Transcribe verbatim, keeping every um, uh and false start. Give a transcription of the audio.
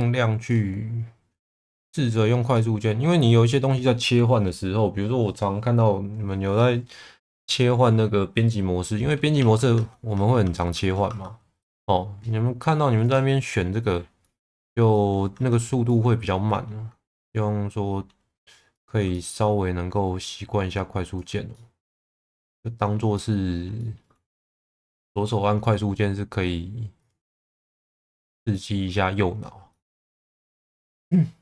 尽量去试着用快速键，因为你有一些东西在切换的时候，比如说我常看到你们有在切换那个编辑模式，因为编辑模式我们会很常切换嘛。哦，你们看到你们在那边选这个，就那个速度会比较慢，希望说可以稍微能够习惯一下快速键，就当做是左手按快速键是可以刺激一下右脑。嗯。